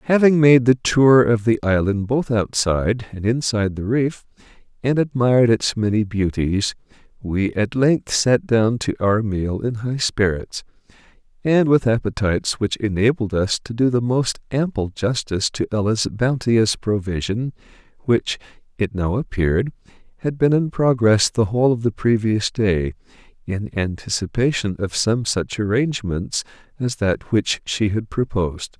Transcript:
Having made the tour of the island both outside and inside the reef, and admired its many beauties, we at length sat down to our meal in high spirits, and with appetites which enabled us to do the most ample justice to Ella's bounteous provision, which, it now appeared, had been in progress the whole of the previous day, in anticipation of some such arrangements as that which she had proposed.